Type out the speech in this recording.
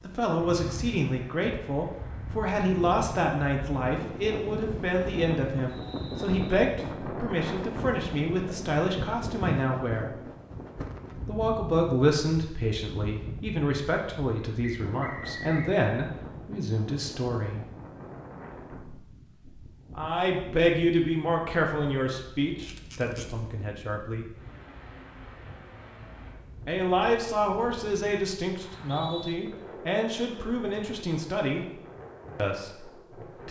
The fellow was exceedingly grateful, for had he lost that knight's life, it would have been the end of him. So he begged permission to furnish me with the stylish costume I now wear. The Wogglebug listened patiently, even respectfully to these remarks, and then resumed his story. I beg you to be more careful in your speech, said the Pumpkinhead sharply. A live sawhorse is a distinct novelty, and should prove an interesting study. Yes,